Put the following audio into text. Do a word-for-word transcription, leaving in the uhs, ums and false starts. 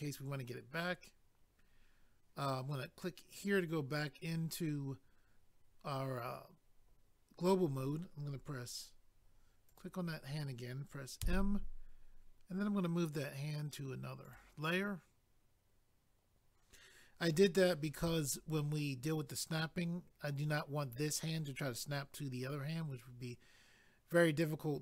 in case we want to get it back. Uh, I'm going to click here to go back into our uh, global mode. I'm going to press, click on that hand again, press M, and then I'm going to move that hand to another layer. I did that because when we deal with the snapping, I do not want this hand to try to snap to the other hand, which would be very difficult